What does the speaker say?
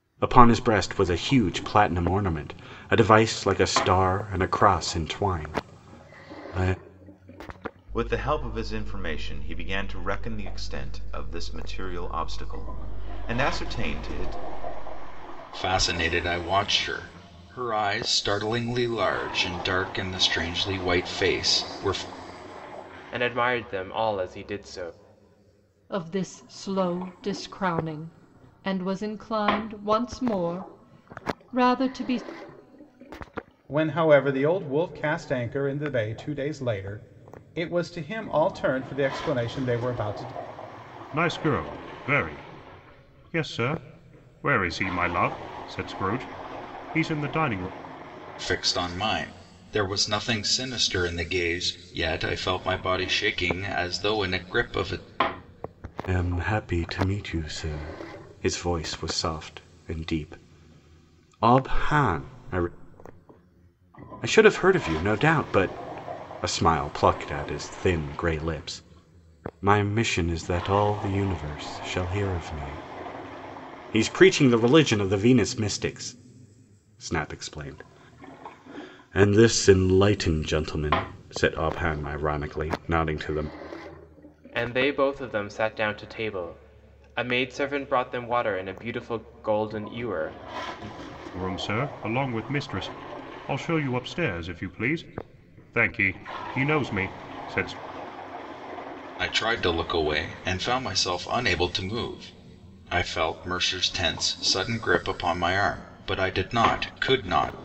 Upon his breast was a huge platinum ornament, a device like a star and a cross entwined. With the help of his information, he began to reckon the extent of this material obstacle, and ascertained it. Fascinated, I watched her. Her eyes, startlingly large and dark in the strangely white face, were and admired them all as he did so. Of this slow discrowning, and was inclined once more rather to be. When, however, the old wolf cast anchor in the bay 2 days later, it was to him all turned for the explanation they were about to do. Nice girl, very. Yes, sir. Where is he, my love? Said Scrooge. He's in the dining room. Fixed on mine. There was nothing sinister in the gaze, yet I felt my body shaking as though in a grip of it. I am happy to meet you, sir. His voice was soft and deep. Ob Hahn. I should have heard of you, no doubt, but... A smile plucked at his thin, gray lips. My mission is that all the universe shall hear of me. He's preaching the religion of the Venus mystics, Snap explained. And this enlightened gentleman, said Ob Hahn ironically, nodding to them. And they both of them sat down to table. A maidservant brought them water in a beautiful golden ewer. Room, sir, along with mistress. I'll show you upstairs, if you please. Thank ye. He knows me, said. I tried to look away, and found myself unable to move. I felt Mercer's tense, sudden grip upon my arm, but I could not